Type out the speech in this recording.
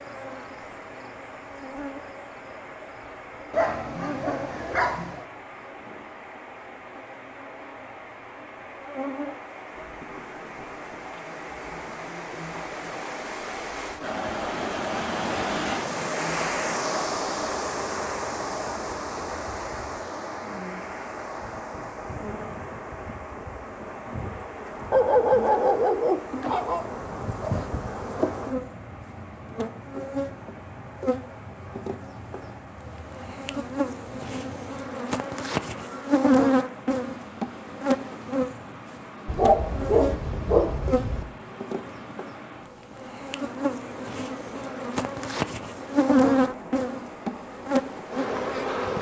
(no speech)